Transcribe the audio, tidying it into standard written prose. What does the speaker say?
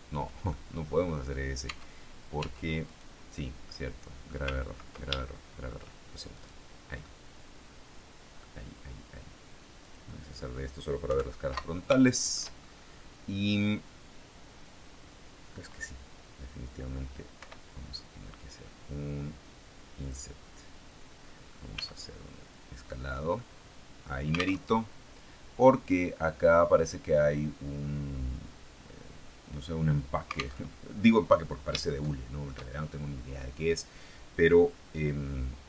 No, no podemos hacer ese. Porque, sí, cierto, grave error, lo siento. Ahí. Vamos a hacer de esto solo para ver las caras frontales. Y pues que sí, definitivamente vamos a tener que hacer un inset. Vamos a hacer un escalado ahí merito, porque acá parece que hay un, no sé, un empaque. Digo empaque porque parece de hule, ¿no? En realidad no tengo ni idea de qué es, pero